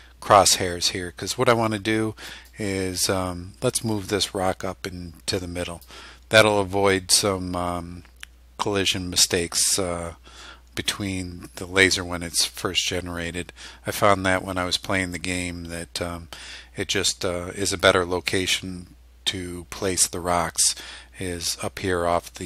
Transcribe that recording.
crosshairs here, because what I want to do is let's move this rock up into the middle. That'll avoid some collision mistakes between the laser when it's first generated. I found that when I was playing the game that it just is a better location to place the rocks is up here off the